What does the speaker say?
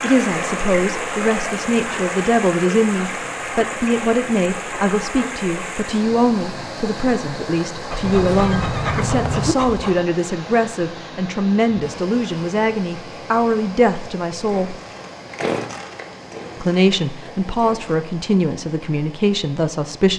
It is, I suppose, the restless nature of the devil that is in me, but be it what it may, I will speak to you, but to you only, for the present at least, to you alone. The sense of solitude under this aggressive and tremendous delusion was agony, hourly death to my soul. Inclination, and paused for a continuance of the communication thus auspicious.